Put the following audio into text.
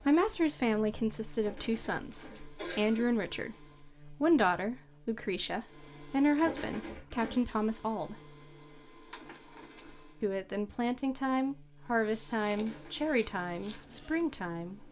My master's family consisted of 2 sons, Andrew and Richard, 1 daughter, Lucretia, and her husband, Captain Thomas Auld. To it then planting time, harvest time, cherry time, springtime,